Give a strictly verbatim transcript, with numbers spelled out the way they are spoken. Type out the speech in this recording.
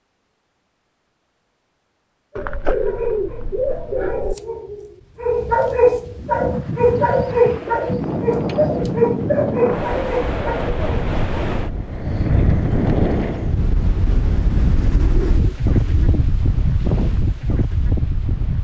(no speech)